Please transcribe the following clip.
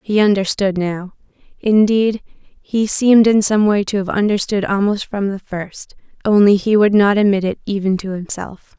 He understood now. Indeed, he seemed in some way to have understood almost from the first, only he would not admit it even to himself.